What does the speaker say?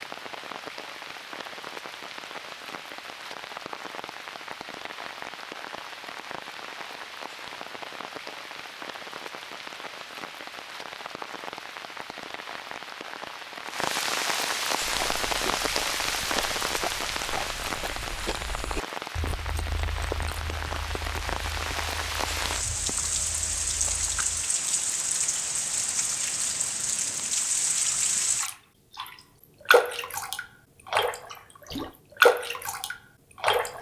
(no speech)